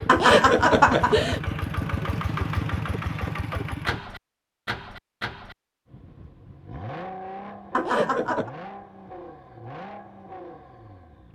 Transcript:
(no speech)